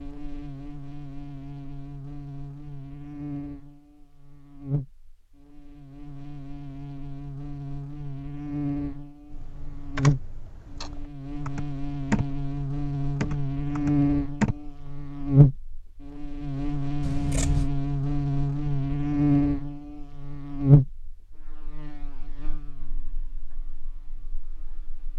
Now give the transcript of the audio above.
(no speech)